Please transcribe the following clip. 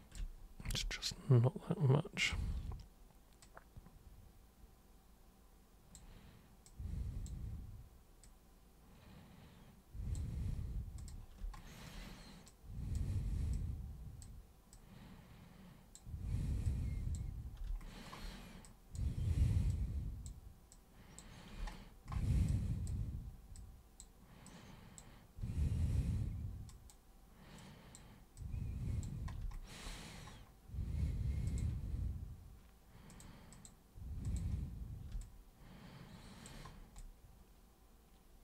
It's just not that much.